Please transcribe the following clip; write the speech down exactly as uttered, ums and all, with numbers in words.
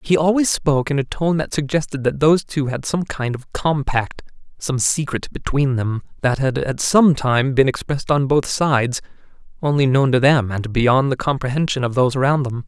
He always spoke in a tone that suggested that those two had some kind of compact, some secret between them that had at some time been expressed on both sides, only known to them and beyond the comprehension of those around them.